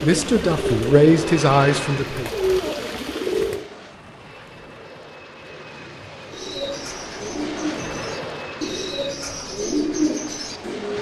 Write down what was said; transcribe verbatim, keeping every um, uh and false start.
Mister Duffy raised his eyes from the paper.